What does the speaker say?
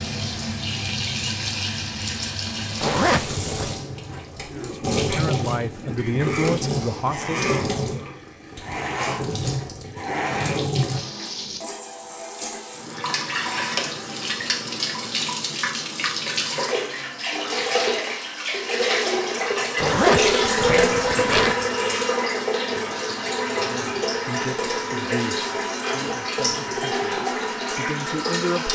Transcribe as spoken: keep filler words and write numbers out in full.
Current life under the influence of the hostile. Egypt, Greece, Syria, Turkey, Turkey, begin to interrupt